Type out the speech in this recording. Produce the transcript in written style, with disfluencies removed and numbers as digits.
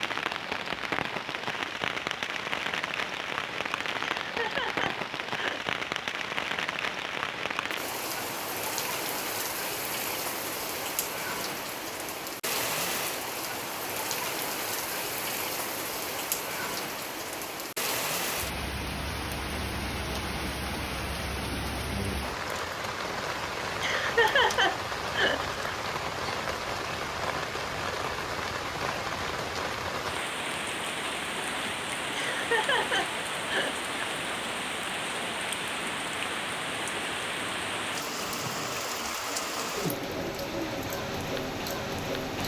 (no speech)